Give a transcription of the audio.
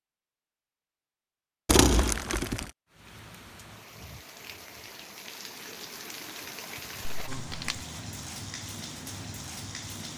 (no speech)